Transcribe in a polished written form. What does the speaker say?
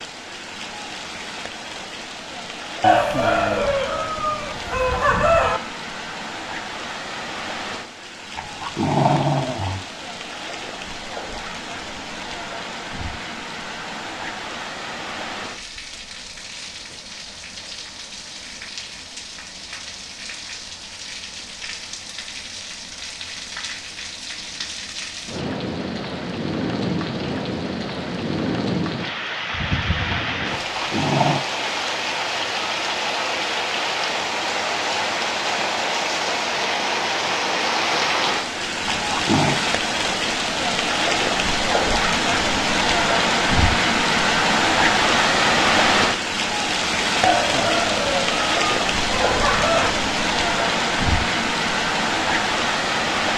(no speech)